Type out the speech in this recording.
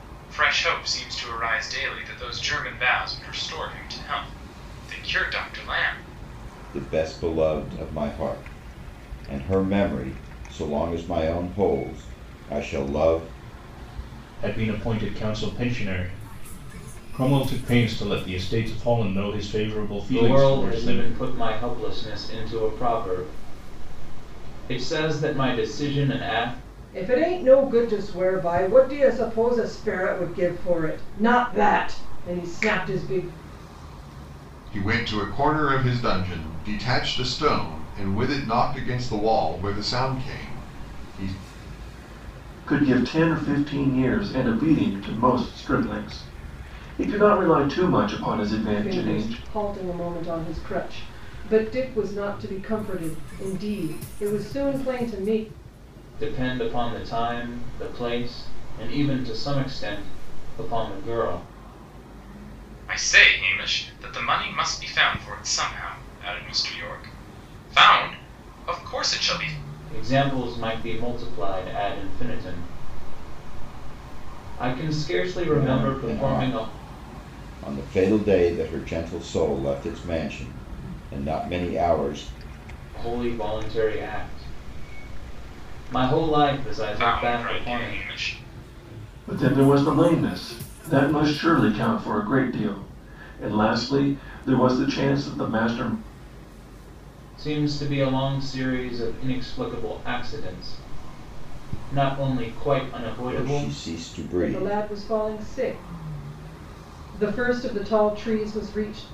Fresh hope seems to arise daily that those German vows would restore him to health. They cured Dr. Lamb. The best beloved of my heart. And her memory, so long as my own holds, I shall love. Had been appointed council pensionary. Cromwell took pains to let the estates of Holland know his favorable feelings towards them. The world has even put my helplessness into a proverb. It says that my decision and act. If it ain't no good to swear by, what do you suppose a spirit would give for it? Not that! And he snapped his big... He went to a corner of his dungeon, detached a stone, and with it knocked against the wall where the sound came. He could give 10 or 15 years and a beating to most striplings. He could not rely too much upon his advantage in age. Halting a moment on his crutch. But Dick was not to be comforted. Indeed, it was soon plain to me. Depend upon the time, the place, and even to some extent upon the girl. I say, Hamish, that the money must be found for it somehow, added Mr. York. Found? Of course it shall be. Examples might be multiplied ad infinitum. I can scarcely remember performing on the fatal day that her gentle soul left its mansion, and not many hours, wholly voluntary act. My whole life as I look back upon it. But then there was the lameness. That must surely count for a great deal. And lastly, there was the chance that the master... Seems to be a long series of inexplicable accidents. Not only quite unavoidable... She ceased to breathe. The lad was falling sick. The first of the tall trees was reached